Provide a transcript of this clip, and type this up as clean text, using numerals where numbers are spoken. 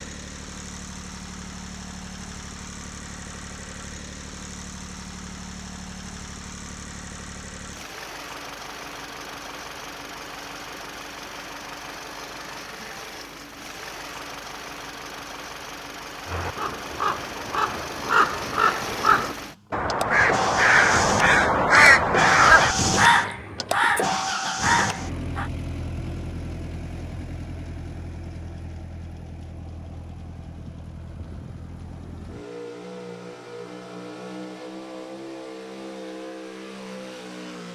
(no speech)